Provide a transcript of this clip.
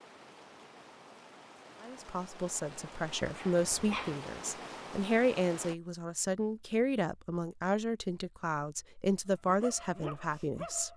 Highest possible sense of pressure from those sweet fingers, and Harry Annesley was on a sudden carried up among azure-tinted clouds into the farthest heaven of happiness.